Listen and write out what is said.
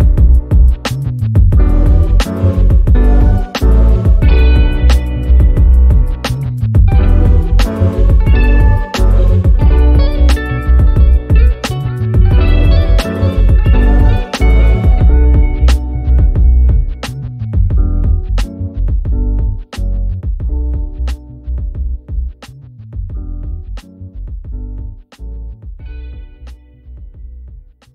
(no speech)